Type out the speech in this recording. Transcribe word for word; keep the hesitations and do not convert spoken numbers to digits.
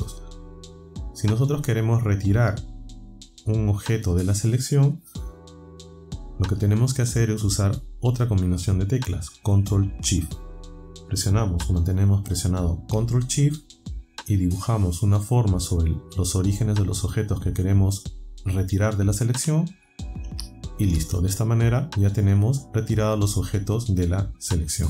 objetos. Si nosotros queremos retirar un objeto de la selección, lo que tenemos que hacer es usar otra combinación de teclas, control shift. Presionamos o mantenemos presionado control shift y dibujamos una forma sobre los orígenes de los objetos que queremos retirar de la selección y listo. De esta manera ya tenemos retirados los objetos de la selección.